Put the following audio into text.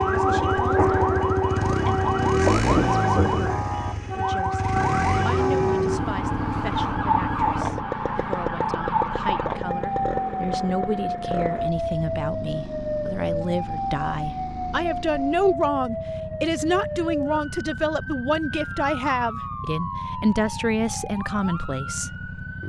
There's nobody to care anything about me, whether I live or die. I have done no wrong. It is not doing wrong to develop the one gift I have. Industrious and commonplace.